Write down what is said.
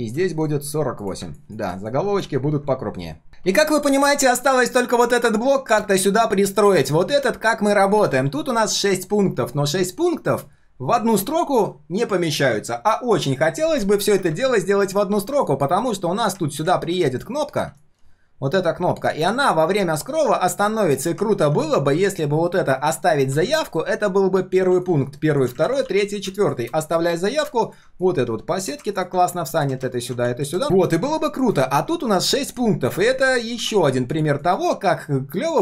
И здесь будет 48. Да, заголовочки будут покрупнее. И как вы понимаете, осталось только вот этот блок как-то сюда пристроить. Вот этот, как мы работаем. Тут у нас 6 пунктов, но 6 пунктов в одну строку не помещаются. А очень хотелось бы все это дело сделать в одну строку, потому что у нас тут сюда приедет кнопка. Вот эта кнопка. И она во время скролла остановится. И круто было бы, если бы вот это оставить заявку, это был бы первый пункт. Первый, второй, третий, четвертый. Оставляй заявку. Вот это вот по сетке так классно встанет. Это сюда, это сюда. Вот, и было бы круто. А тут у нас 6 пунктов. И это еще один пример того, как клево